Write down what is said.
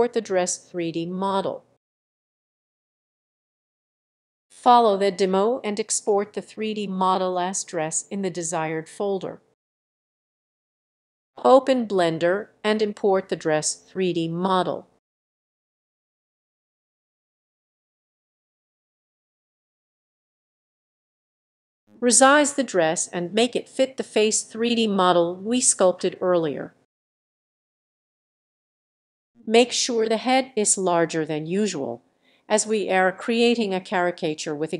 the dress 3D model. Follow the demo and export the 3D model as dress in the desired folder. Open Blender and import the dress 3D model. Resize the dress and make it fit the face 3D model we sculpted earlier. Make sure the head is larger than usual, as we are creating a caricature with